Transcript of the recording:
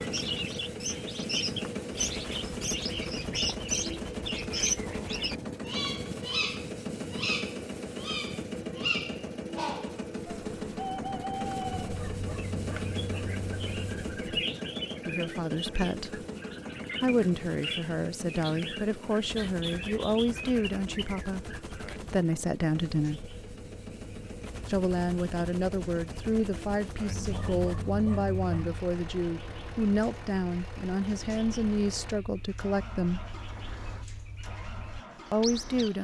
Her father's pet. I wouldn't hurry for her, said Dolly, but of course you'll hurry. You always do, don't you, Papa? Then they sat down to dinner. Chauvelin, without another word, threw the 5 pieces of gold one by one before the Jew, who knelt down and on his hands and knees struggled to collect them. Always do, don't